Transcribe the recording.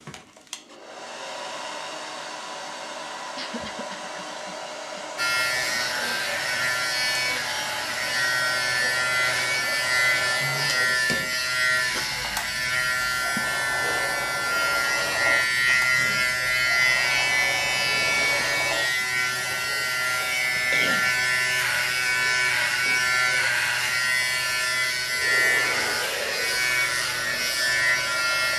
(no speech)